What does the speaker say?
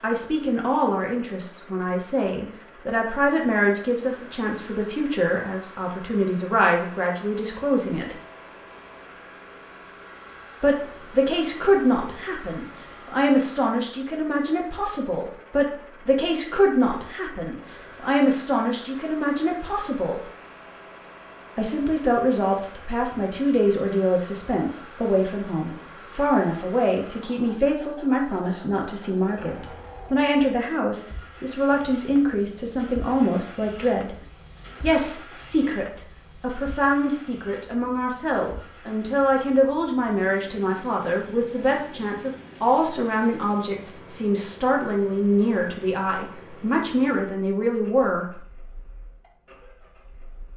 I speak in all our interests when I say that a private marriage gives us a chance for the future, as opportunities arise, of gradually disclosing it. But the case could not happen. I am astonished you can imagine it possible. But the case could not happen. I am astonished you can imagine it possible. I simply felt resolved to pass my 2 days' ordeal of suspense away from home, far enough away to keep me faithful to my promise not to see Margaret. When I entered the house, this reluctance increased to something almost like dread. Yes, secret, a profound secret among ourselves, until I can divulge my marriage to my father with the best chance of all surrounding objects seem startlingly near to the eye, much nearer than they really were.